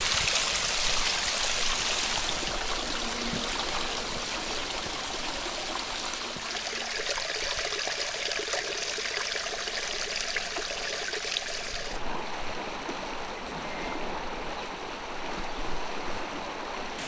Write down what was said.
(no speech)